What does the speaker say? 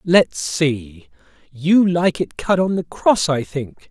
Let's see. You like it cut on the cross, I think.